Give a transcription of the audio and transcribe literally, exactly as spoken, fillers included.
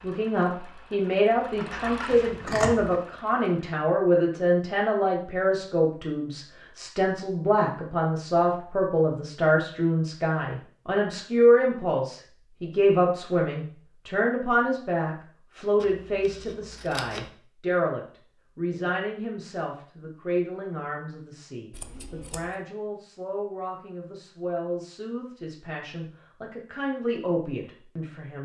Looking up, he made out the truncated cone of a conning tower with its antenna-like periscope tubes stenciled black upon the soft purple of the star-strewn sky. On obscure impulse, he gave up swimming, turned upon his back, floated face to the sky, derelict, resigning himself to the cradling arms of the sea. The gradual, slow rocking of the swells soothed his passion like a kindly opiate, and for him